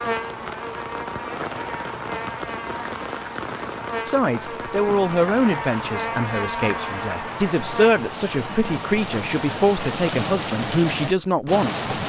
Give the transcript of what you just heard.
Besides, there were all her own adventures and her escapes from death. It is absurd that such a pretty creature should be forced to take a husband whom she does not want.